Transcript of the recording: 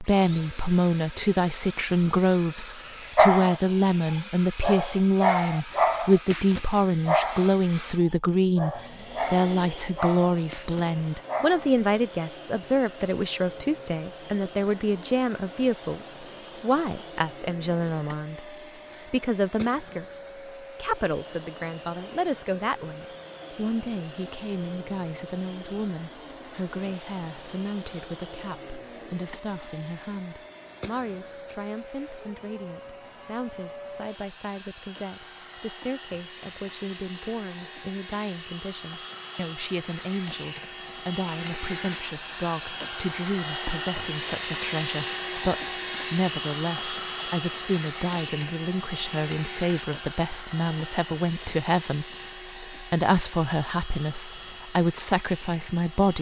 Bear me, Pomona, to thy citron groves, to where the lemon and the piercing lime, with the deep orange glowing through the green, their lighter glories blend. One of the invited guests observed that it was Shrove Tuesday, and that there would be a jam of vehicles. Why? asked M. Gillenormand. Because of the maskers. Capital, said the grandfather. Let us go that way. One day he came in the guise of an old woman, her grey hair surmounted with a cap and a staff in her hand. Marius, triumphant and radiant, mounted side by side with Cosette, the staircase up which he had been borne in a dying condition. No, she is an angel, and I am a presumptuous dog to dream of possessing such a treasure, but, nevertheless, I would sooner die than relinquish her in favour of the best man that ever went to heaven. And as for her happiness, I would sacrifice my body